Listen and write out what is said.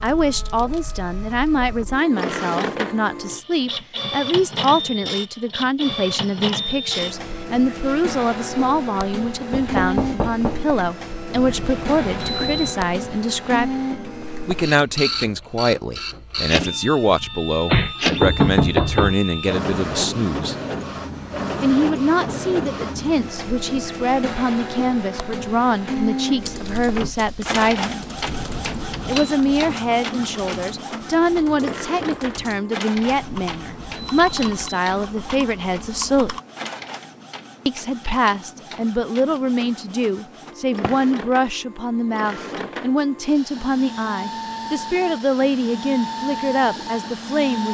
I wished all this done that I might resign myself, if not to sleep, at least alternately to the contemplation of these pictures and the perusal of a small volume which had been found upon the pillow, and which purported to criticize and describe. We can now take things quietly, and as it's your watch below, I'd recommend you to turn in and get a bit of a snooze. And he would not see that the tints which he spread upon the canvas were drawn from the cheeks of her who sat beside him. It was a mere head and shoulders, done in what is technically termed a vignette manner, much in the style of the favourite heads of Sully. Weeks had passed, and but little remained to do, save one brush upon the mouth, and one tint upon the eye. The spirit of the lady again flickered up as the flame was